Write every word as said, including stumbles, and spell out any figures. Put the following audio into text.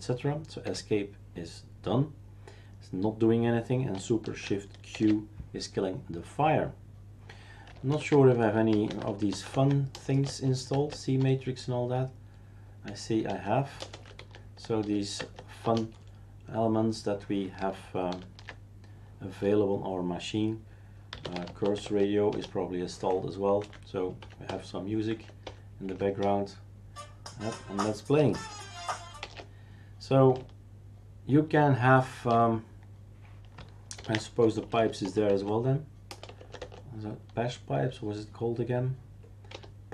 et cetera. So escape is done. It's not doing anything, and super shift Q is killing the fire. I'm not sure if I have any of these fun things installed, C matrix and all that. I see I have. So these fun elements that we have um, available on our machine. Uh, Curse radio is probably installed as well, so we have some music in the background, yep, and that's playing. So you can have, um, I suppose the pipes is there as well then. Was that bash pipes, what was it called again?